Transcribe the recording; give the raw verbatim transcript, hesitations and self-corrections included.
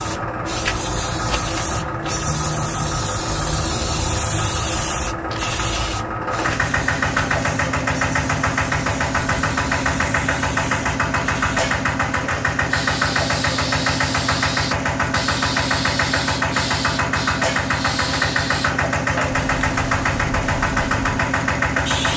(no speech)